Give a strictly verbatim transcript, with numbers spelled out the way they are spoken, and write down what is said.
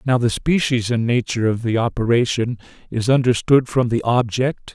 Now the species and nature of the operation is understood from the object